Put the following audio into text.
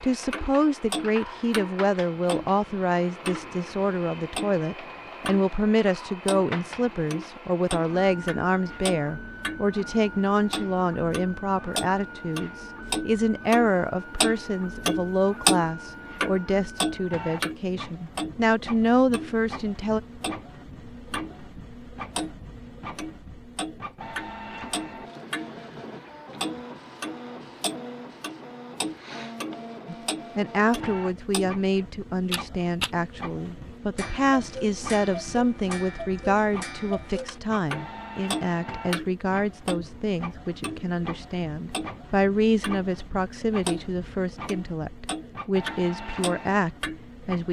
To suppose that great heat of weather will authorize this disorder of the toilet, and will permit us to go in slippers, or with our legs and arms bare, or to take nonchalant or improper attitudes, is an error of persons of a low class or destitute of education. Now, to know the first and afterwards we are made to understand actually. But the past is said of something with regard to a fixed time, in act as regards those things which it can understand, by reason of its proximity to the first intellect, which is pure act, as we